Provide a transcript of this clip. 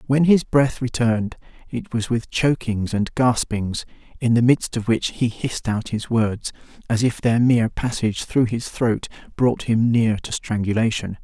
When his breath returned, it was with chokings and gaspings, in the midst of which he hissed out his words, as if their mere passage through his throat brought him near to strangulation.